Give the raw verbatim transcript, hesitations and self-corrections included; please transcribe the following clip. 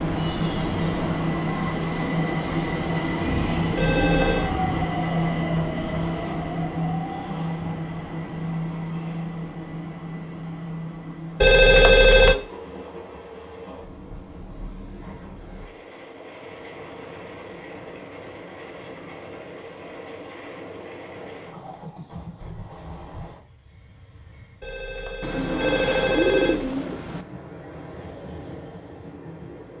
(no speech)